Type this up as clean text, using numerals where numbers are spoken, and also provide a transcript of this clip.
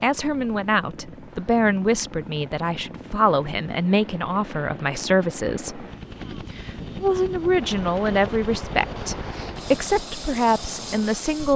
As Hermann went out, the Baron whispered me that I should follow him and make an offer of my services. It was original in every respect, except perhaps in the single